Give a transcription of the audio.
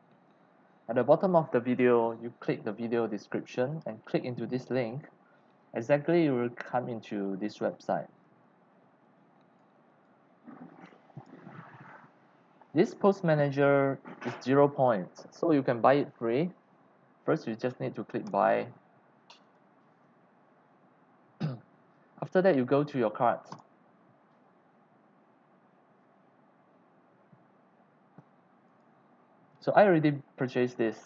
At the bottom of the video, you click the video description and click into this link. Exactly, you will come into this website. This Post Manager is 0 points, so you can buy it free. First, you just need to click buy. After that, you go to your cart. So I already purchased this.